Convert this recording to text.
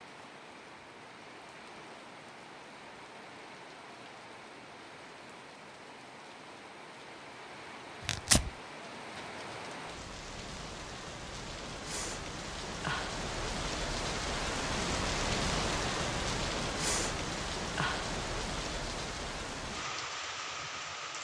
(no speech)